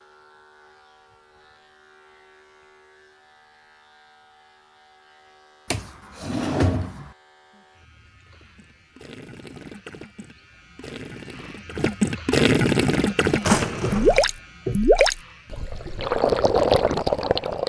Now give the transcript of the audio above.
(no speech)